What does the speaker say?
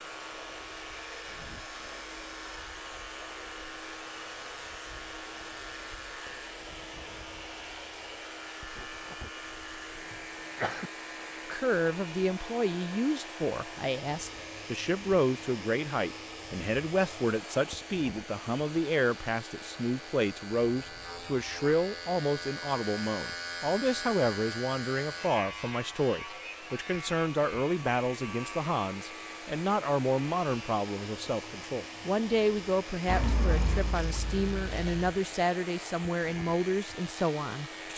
Curve of the employee used for? I asked. The ship rose to a great height and headed westward at such speed that the hum of the air past its smooth plates rose to a shrill, almost inaudible moan. All this, however, is wandering afar from my story, which concerns our early battles against the Hans, and not our more modern problems of self-control. One day we go perhaps for a trip on a steamer, and another Saturday somewhere in motors, and so on.